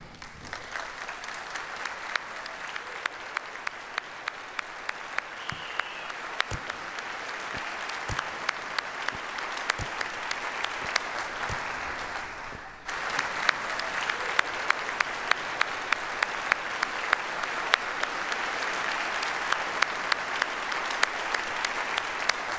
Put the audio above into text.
(no speech)